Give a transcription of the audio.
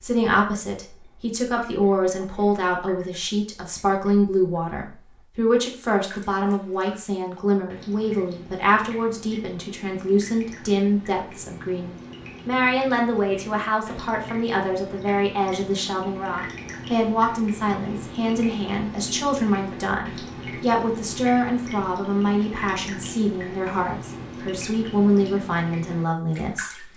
Sitting opposite, he took up the oars and pulled out over the sheet of sparkling blue water, through which at first the bottom of white sand glimmered wavily, but afterwards deepened to translucent, dim depths of green. Marian led the way to a house apart from the others at the very edge of the shelving rock. They had walked in silence, hand in hand, as children might have done, yet with the stir and throb of a mighty passion seething in their hearts, her sweet womanly refinement and loveliness.